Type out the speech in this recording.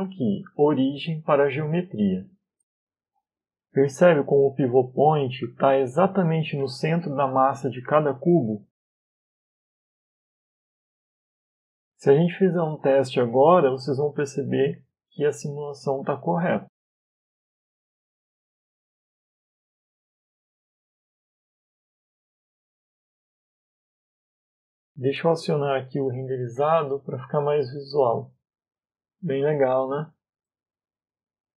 aqui, origem para a geometria. Percebe como o pivô point está exatamente no centro da massa de cada cubo? Se a gente fizer um teste agora, vocês vão perceber que a simulação está correta. Deixa eu acionar aqui o renderizado para ficar mais visual. Bem legal, né?